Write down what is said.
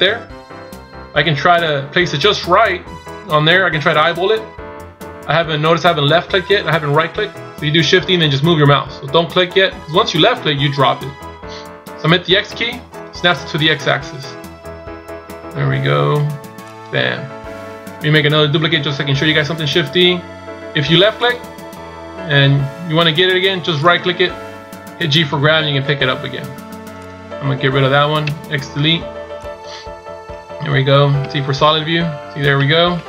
there. I can try to place it just right on there. I can try to eyeball it. I haven't left clicked yet. I haven't right clicked. So you do Shift E and then just move your mouse. So don't click yet, because once you left click, you drop it. So I'm at the X key, snaps it to the X axis. There we go. Bam. We make another duplicate just so I can show you guys something. Shift D. If you left click and you want to get it again, just right click it, hit G for grab, and you can pick it up again. I'm gonna get rid of that one. X delete. There we go. See for solid view. See, there we go.